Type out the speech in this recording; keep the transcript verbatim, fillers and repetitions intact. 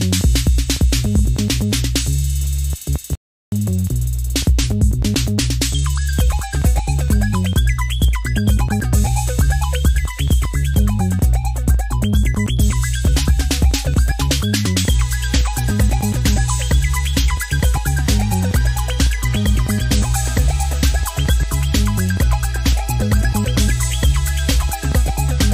(no speech)